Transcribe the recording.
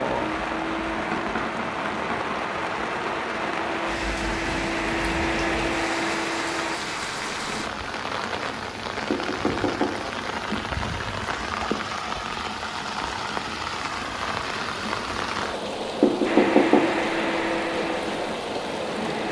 (no speech)